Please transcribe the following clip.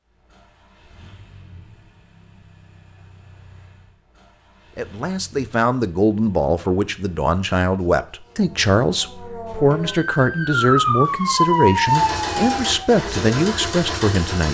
At last they found the golden ball for which the Dawnchild wept. "Think, Charles, poor Mr. Carton deserves more consideration and respect than you expressed for him tonight.